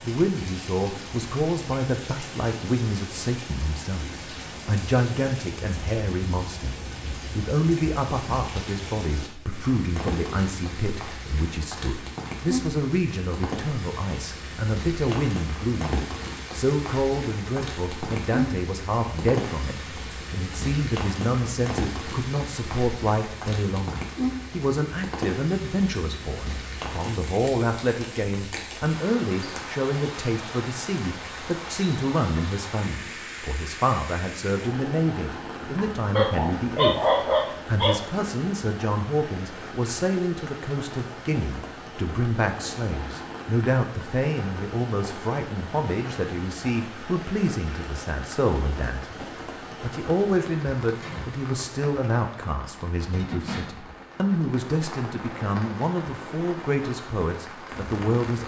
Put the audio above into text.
The wind, he saw, was caused by the bat-like wings of Satan himself, a gigantic and hairy monster, with only the upper half of his body protruding from the icy pit in which he stood. This was a region of eternal ice, and a bitter wind blew, so cold and dreadful that Dante was half dead from it, and it seemed that his numb senses could not support life any longer. He was an active and adventurous boy, fond of all athletic games, and early showing a taste for the sea that seemed to run in his family, for his father had served in the Navy in the time of Henry VIII, and his cousin, Sir John Hawkins, was sailing to the coast of Guinea to bring back slaves. No doubt the fame and the almost frightened homage that he received were pleasing to the sad soul of Dante, but he always remembered that he was still an outcast from his native city, one who was destined to become one of the 4 greatest poets that the world has